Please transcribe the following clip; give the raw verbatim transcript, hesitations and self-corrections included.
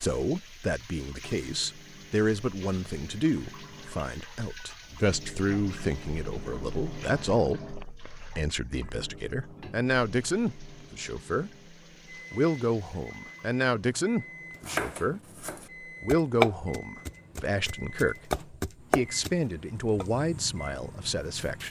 So, that being the case, there is but one thing to do: find out. Just through thinking it over a little, that's all, answered the investigator. And now, Dixon, the chauffeur, we'll go home. And now, Dixon, the chauffeur, we'll go home. Ashton-Kirk. He expanded into a wide smile of satisfaction.